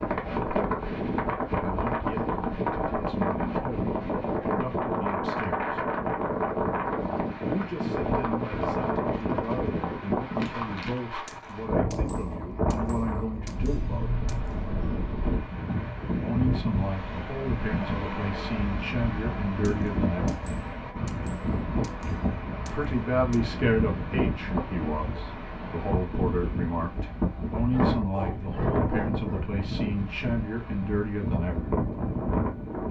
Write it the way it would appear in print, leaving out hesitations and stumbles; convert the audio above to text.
Pretty badly scared of H, he was, the hall porter remarked. Only in sunlight, the whole appearance of the place seemed shabbier and dirtier than ever.